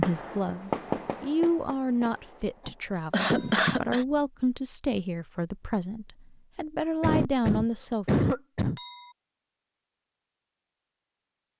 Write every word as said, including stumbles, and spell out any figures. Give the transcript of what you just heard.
his gloves. You are not fit to travel, but are welcome to stay here for the present. Had better lie down on the sofa.